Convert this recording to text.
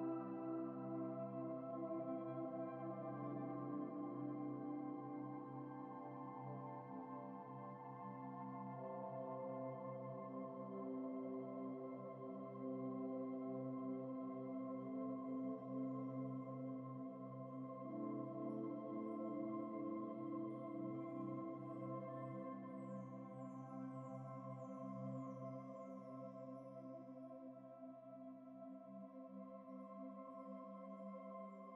(no speech)